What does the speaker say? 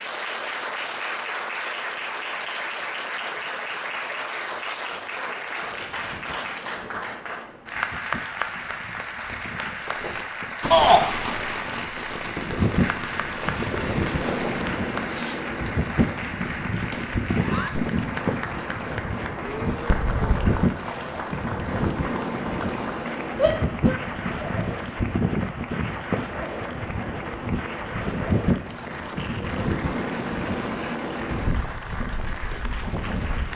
(no speech)